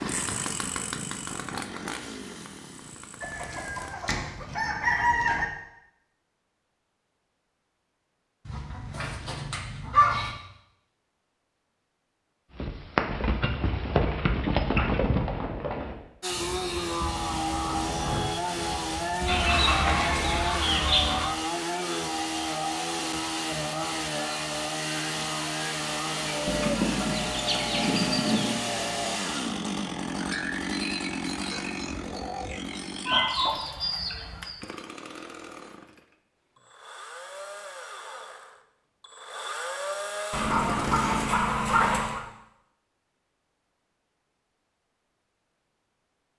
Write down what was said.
(no speech)